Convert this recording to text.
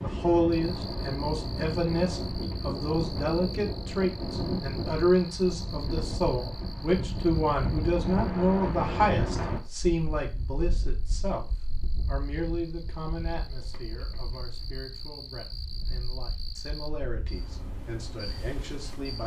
the holiest and most evanescent of those delicate traits and utterances of the soul, which to one who does not know the highest seem like bliss itself, are merely the common atmosphere of our spiritual breath and life. Similarities, and stood anxiously by